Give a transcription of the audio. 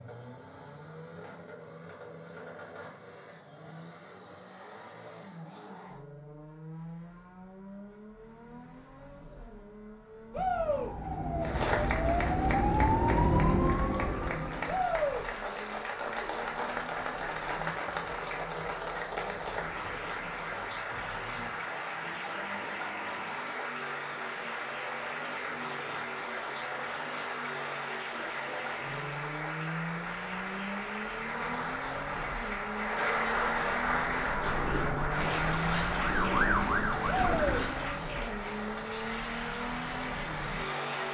(no speech)